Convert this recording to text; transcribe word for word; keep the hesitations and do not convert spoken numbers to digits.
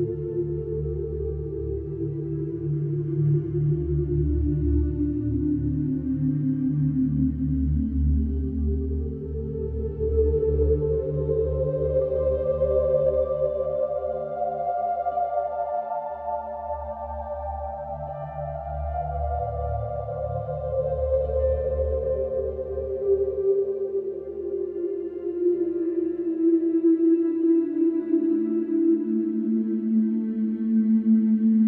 (no speech)